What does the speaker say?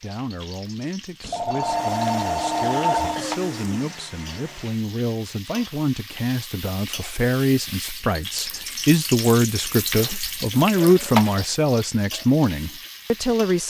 down a romantic Swiss blend where skirls and sylvan nooks and rippling rills invite one to cast about for fairies and sprites is the word descriptive of my route from Marcellus next morning. Artillery